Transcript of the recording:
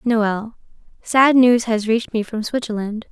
Noel, sad news has reached me from Switzerland.